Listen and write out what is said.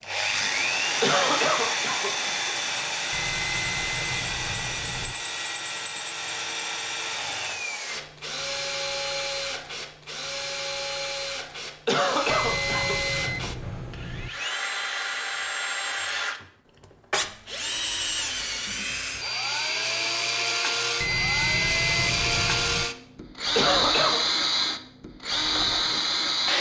(no speech)